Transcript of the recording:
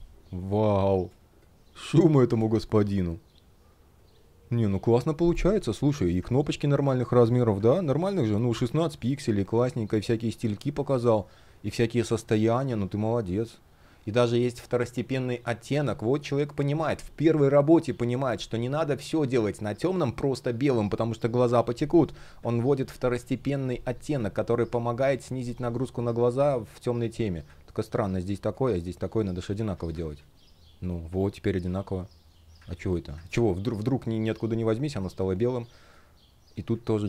Вау. Шума этому господину. Не, ну классно получается, слушай, и кнопочки нормальных размеров, да? Нормальных же, ну 16 пикселей, классненько, и всякие стильки показал, и всякие состояния, ну ты молодец. И даже есть второстепенный оттенок, вот человек понимает, в первой работе понимает, что не надо все делать на темном, просто белым, потому что глаза потекут. Он вводит второстепенный оттенок, который помогает снизить нагрузку на глаза в темной теме. Только странно, здесь такое, а здесь такое, надо же одинаково делать. Ну вот, теперь одинаково. А чего это? Чего? Вдруг ниоткуда не возьмись, оно стало белым. И тут тоже